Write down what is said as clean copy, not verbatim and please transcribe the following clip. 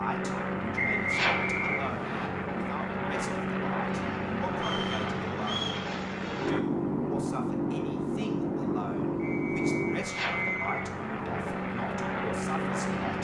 I told you train the start alone, without the rest of the light, or congregating alone. Do or suffer anything alone, which the rest of the light doth not or suffers not.